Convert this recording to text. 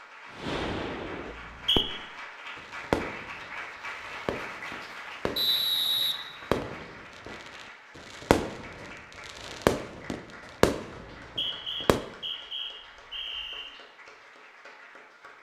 (no speech)